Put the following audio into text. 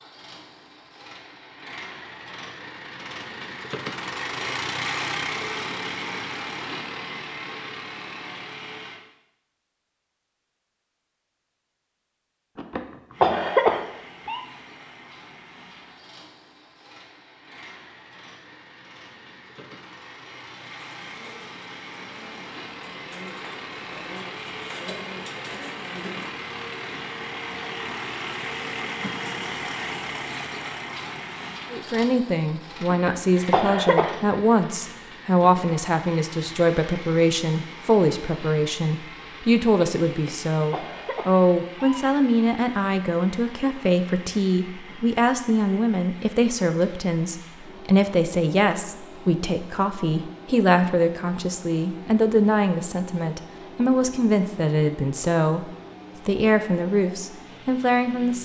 Wait for anything. Why not seize the pleasure at once? How often is happiness destroyed by preparation, foolish preparation? You told us it would be so. Oh, when Salamina and I go into a cafe for tea, we ask the young women if they serve Liptons, and if they say yes, we take coffee. He laughed rather consciously, and though denying the sentiment, Emma was convinced that it had been so. The air from the roofs and flaring from the